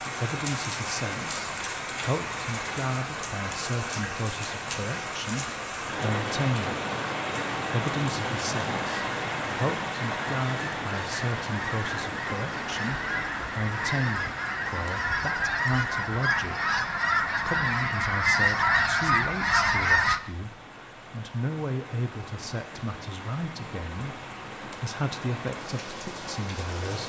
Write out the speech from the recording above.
Evidence is the sense cults are guarded by a certain process of correction and attainment. Evidence is the sense cults are guarded by a certain process of correction and attainment. Well, that art of logic, coming, as I said, too late to the rescue, and no way able to set matters right again, has had the effect of fixing errors